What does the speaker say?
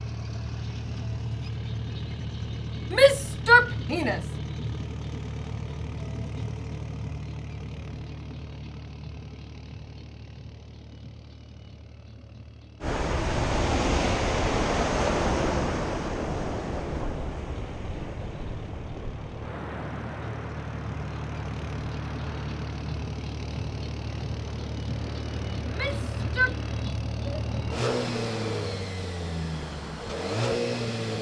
Mr. Penis!